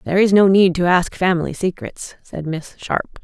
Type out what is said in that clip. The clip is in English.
"There is no need to ask family secrets," said Miss Sharp.